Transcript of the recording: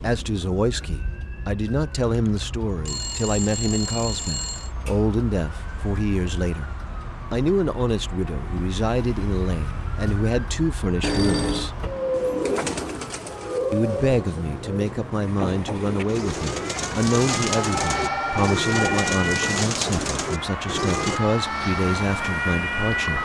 As to Zawoyski, I did not tell him the story till I met him in Carlsbad, old and deaf, 40 years later. I knew an honest widow who resided in a lane and who had 2 furnished rooms. He would beg of me to make up my mind to run away with him, unknown to everybody, promising that my honor should not suffer from such a step because 3 days after my departure,